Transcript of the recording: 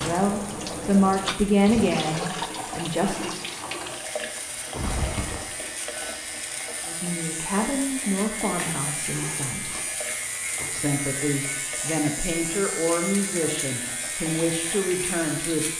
Well, the march began again, and just neither cabins nor farmhouse in sight. Sympathy, then a painter or a musician can wish to return to his